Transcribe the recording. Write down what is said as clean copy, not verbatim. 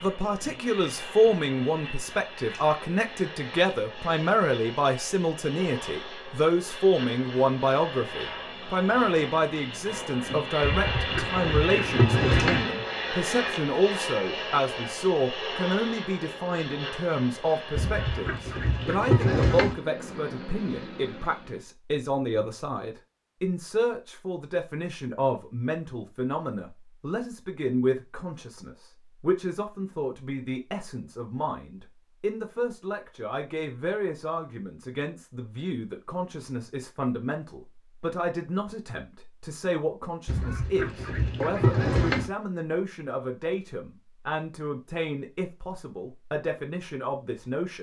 The particulars forming one perspective are connected together primarily by simultaneity, those forming one biography, primarily by the existence of direct time relations between them. Perception also, as we saw, can only be defined in terms of perspectives, but I think the bulk of expert opinion in practice is on the other side. In search for the definition of mental phenomena, let us begin with consciousness, which is often thought to be the essence of mind. In the first lecture, I gave various arguments against the view that consciousness is fundamental, but I did not attempt to say what consciousness is. However, to examine the notion of a datum and to obtain, if possible, a definition of this notion,